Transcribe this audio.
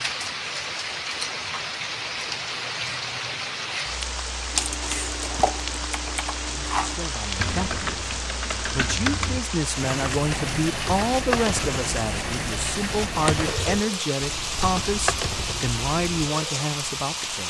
The chief businessmen are going to beat all the rest of us at it with your simple-hearted, energetic, pompous. Then why do you want to have us about the place?